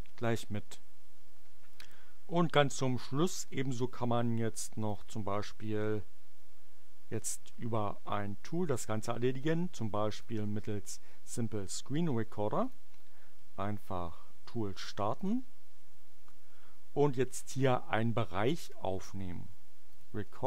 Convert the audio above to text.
gleich mit. Und ganz zum Schluss ebenso kann man jetzt noch zum Beispiel jetzt über ein Tool das Ganze erledigen, zum Beispiel mittels Simple Screen Recorder. Einfach Tool starten und jetzt hier einen Bereich aufnehmen. Record